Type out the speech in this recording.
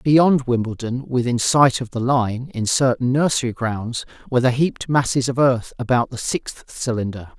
Beyond Wimbledon, within sight of the line, in certain nursery grounds, were the heaped masses of earth about the 6th cylinder.